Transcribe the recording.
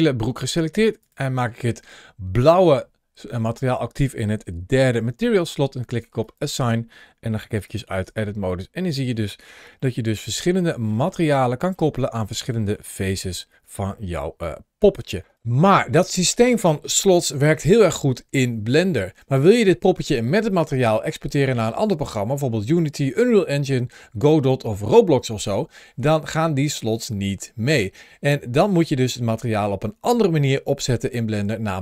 broek geselecteerd en maak ik het blauwe materiaal actief in het derde material slot en klik ik op Assign en dan ga ik eventjes uit Edit modus en dan zie je dus dat je dus verschillende materialen kan koppelen aan verschillende faces van jouw poppetje. Maar dat systeem van slots werkt heel erg goed in Blender. Maar wil je dit poppetje met het materiaal exporteren naar een ander programma, bijvoorbeeld Unity, Unreal Engine, Godot of Roblox of zo, dan gaan die slots niet mee. En dan moet je dus het materiaal op een andere manier opzetten in Blender, namelijk